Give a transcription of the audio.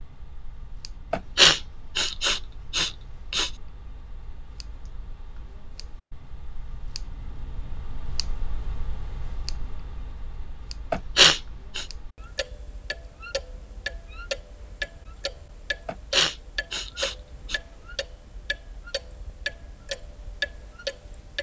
(no speech)